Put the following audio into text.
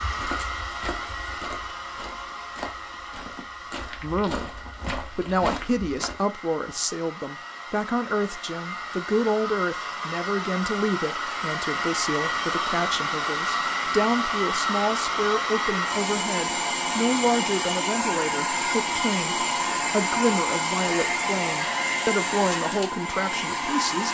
murmur. But now a hideous uproar assailed them. "Back on Earth, Jim. The good old Earth. Never again to leave it," answered Lucille, with a catch in her voice. Down through a small square opening overhead, no larger than a ventilator, it came, a glimmer of violet flame. Instead of blowing the whole contraption to pieces,